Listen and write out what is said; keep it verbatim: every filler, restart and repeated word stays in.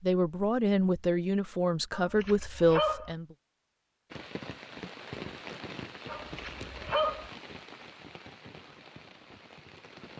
They were brought in with their uniforms covered with filth and blood.